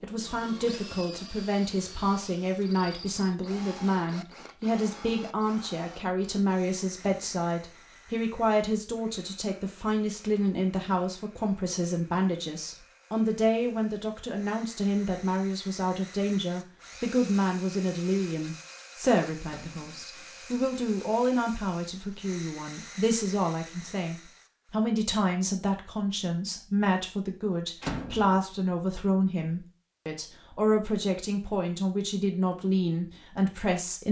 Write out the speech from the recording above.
It was found difficult to prevent his passing every night beside the wounded man. He had his big armchair carried to Marius's bedside. He required his daughter to take the finest linen in the house for compresses and bandages. On the day when the doctor announced to him that Marius was out of danger, the good man was in a delirium. "Sir," replied the host, "we will do all in our power to procure you one. This is all I can say." How many times had that conscience, mad for the good, clasped and overthrown him, or a projecting point on which he did not lean and press in